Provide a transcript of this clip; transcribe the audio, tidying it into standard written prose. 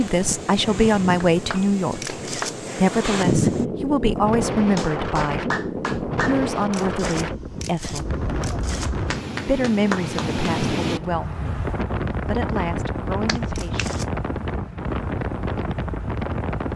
this, I shall be on my way to New York. Nevertheless, you will be always remembered by yours unworthily, Ethel. Bitter memories of the past overwhelmed me, but at last, growing impatient,